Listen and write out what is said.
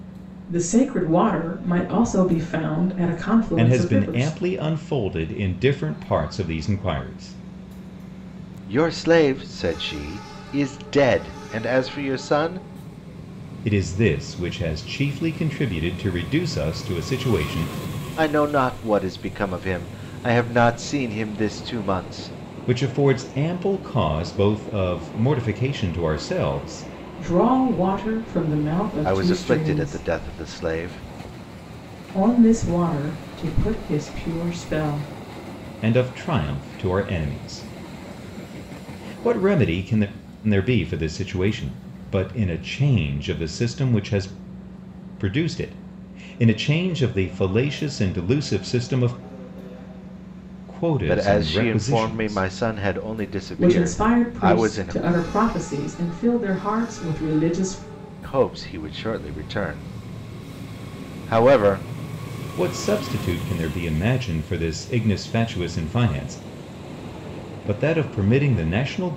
The sacred water might also be found at a confluence and has been amply unfolded in different parts of these inquiries. Your slave, said she, is dead, and as for your son? It is this which has chiefly contributed to reduce us to a situation. I know not what is become of him. I have not seen him this 2 months. Which affords ample cause both of mortification to ourselves. Draw water from the mouth of I was afflicted at the death of the slave. On this water to put his pure spell. And of triumph to our enemies. What remedy can there be for this situation, but in a change of the system which has produced it, in a change of the fallacious and delusive system of quotas and requisitions? But as she informed me my son had only disappeared, which inspired priests to utter prophecies and filled their hearts with religious hopes he would shortly return. However, what substitute can there be imagined for this ignis fatuus in finance, but that of permitting the national